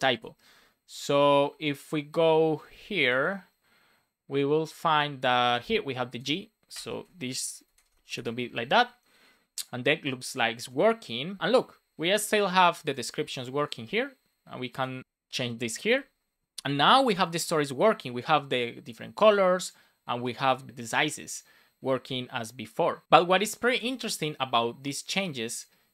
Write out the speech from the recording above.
typo. So if we go here, we will find that here we have the G. So this shouldn't be like that. And then it looks like it's working. And look, we still have the descriptions working here. And we can change this here. And now we have the stories working. We have the different colors and we have the sizes working as before. But what is pretty interesting about these changes